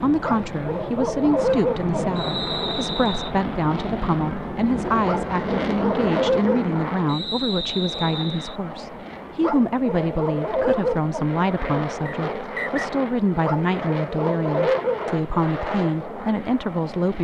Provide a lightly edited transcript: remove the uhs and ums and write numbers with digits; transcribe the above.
On the contrary, he was sitting stooped in the saddle, his breast bent down to the pommel, and his eyes actively engaged in reading the ground over which he was guiding his horse. He whom everybody believed could have thrown some light upon the subject was still ridden by the nightmare of delirium, upon the pain, and at intervals loping